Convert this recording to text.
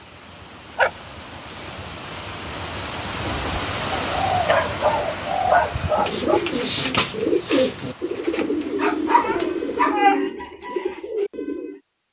(no speech)